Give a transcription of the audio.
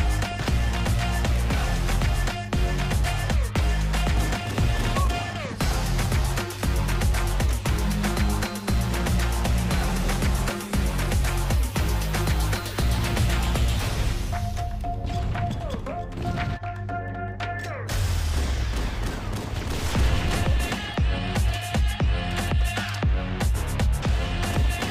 (no speech)